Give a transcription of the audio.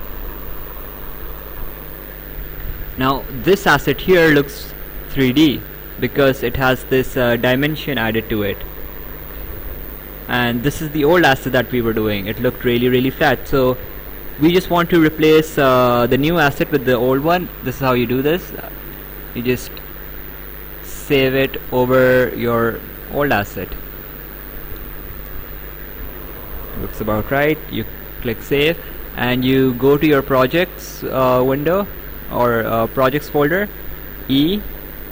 Now this asset here looks 3D because it has this dimension added to it, and this is the old asset that we were doing. It looked really flat, so we just want to replace the new asset with the old one. This is how you do this. You just save it over your old asset. Looks about right. You click save and you go to your projects window or projects folder,